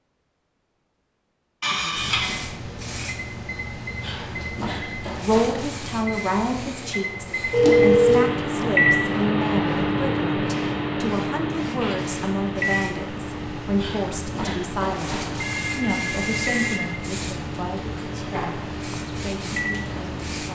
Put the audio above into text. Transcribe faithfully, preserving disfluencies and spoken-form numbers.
Rolled his tongue around his cheeks, and smacked his lips in a manner equivalent to a hundred words among the Vandals when forced to be silent. No, of a sentiment which had quite its extravagance, straight into the heart of